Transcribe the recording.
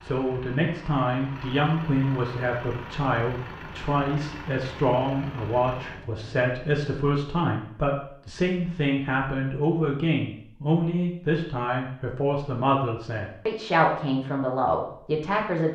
So the next time the young queen was to have a child, twice as strong a watch was set as the first time. But the same thing happened over again. Only this time her foster mother said. A great shout came from below. The attackers